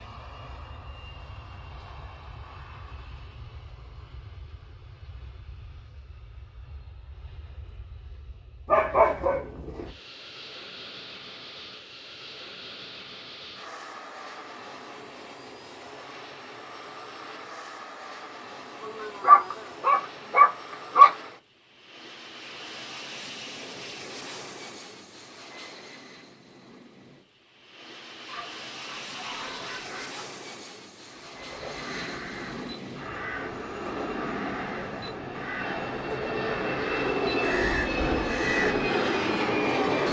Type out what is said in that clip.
(no speech)